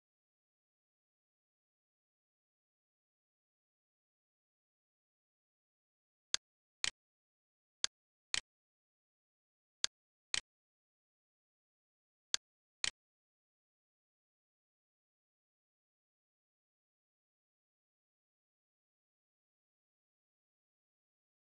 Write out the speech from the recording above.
(no speech)